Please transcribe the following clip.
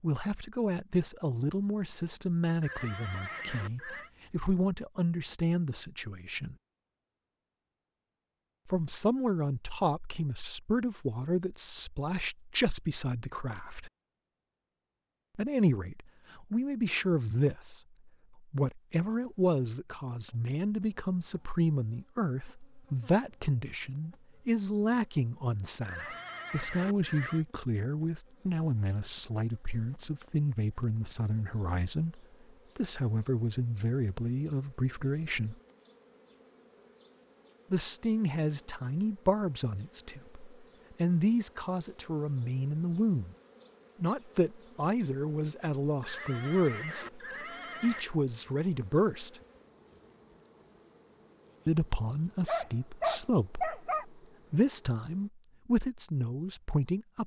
We'll have to go at this a little more systematically, remarked Kinney, if we want to understand the situation. From somewhere on top came a spurt of water that splashed just beside the craft. At any rate, we may be sure of this: whatever it was that caused man to become supreme on the earth, that condition is lacking on Saturn. The sky was usually clear, with now and then a slight appearance of thin vapor in the southern horizon. This, however, was invariably of brief duration. The sting has tiny barbs on its tip, and these cause it to remain in the wound. Not that either was at a loss for words. Each was ready to burst. Upon a steep slope, this time with its nose pointing up.